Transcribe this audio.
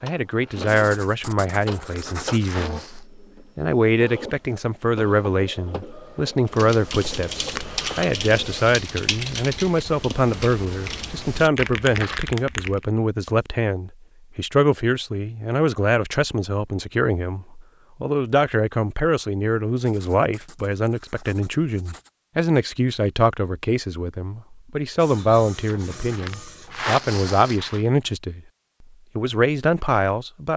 I had a great desire to rush from my hiding place and seize them, and I waited, expecting some further revelation, listening for other footsteps. I had dashed aside the curtain, and I threw myself upon the burglar just in time to prevent his picking up his weapon with his left hand. He struggled fiercely, and I was glad of Tresman's help in securing him, although the doctor had come perilously near to losing his life by his unexpected intrusion. As an excuse, I talked over cases with him, but he seldom volunteered an opinion. Often was obviously uninterested. It was raised on piles, about